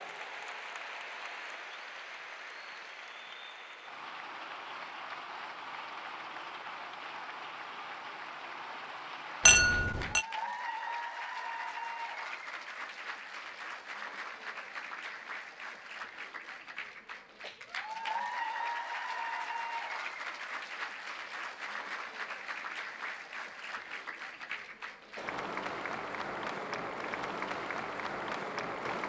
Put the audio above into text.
(no speech)